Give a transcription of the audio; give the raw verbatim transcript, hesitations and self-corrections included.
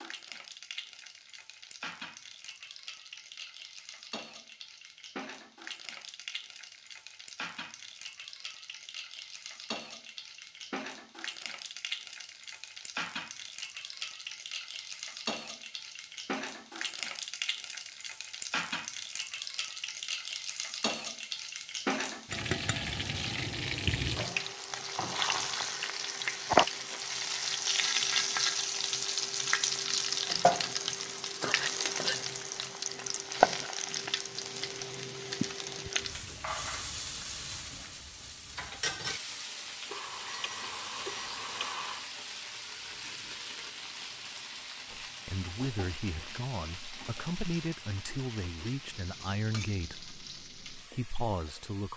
And whither he had gone, accompanied it until they reached an iron gate. He paused to look